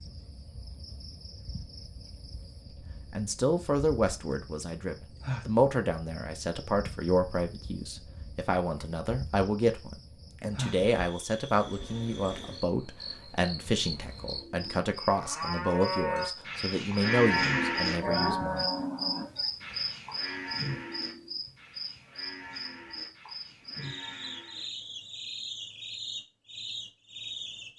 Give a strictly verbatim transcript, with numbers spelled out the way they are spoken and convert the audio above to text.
And still further westward was I driven. The motor down there I set apart for your private use. If I want another, I will get one. And today I will set about looking you out a boat and fishing tackle, and cut a cross on the bow of yours, so that you may know yours and never use mine.